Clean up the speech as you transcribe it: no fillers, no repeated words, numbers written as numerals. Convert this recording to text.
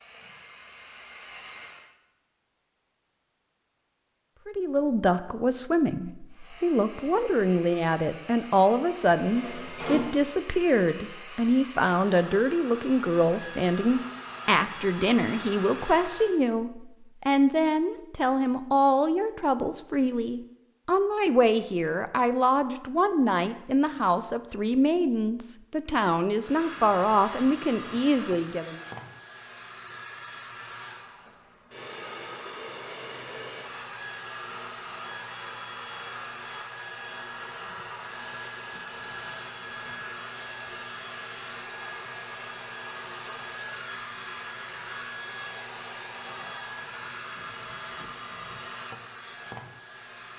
Pretty Little Duck was swimming. He looked wonderingly at it, and all of a sudden, it disappeared, and he found a dirty-looking girl standing. "After dinner he will question you, and then tell him all your troubles freely. On my way here I lodged one night in the house of 3 maidens. The town is not far off, and we can easily get in."